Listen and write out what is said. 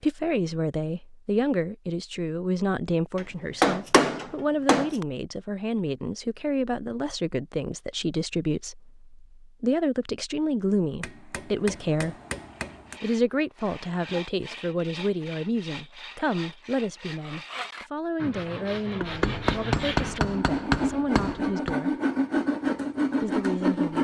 2 fairies were they. The younger, it is true, was not Dame Fortune herself, but one of the waiting maids of her handmaidens who carry about the lesser good things that she distributes. The other looked extremely gloomy. It was Care. It is a great fault to have no taste for what is witty or amusing. Come, let us be men. The following day, early in the morning, while the clerk was still in bed, someone knocked at his door. Is the reason he